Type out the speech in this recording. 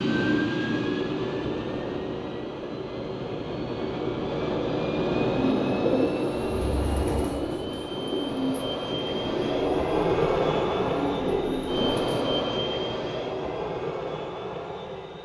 (no speech)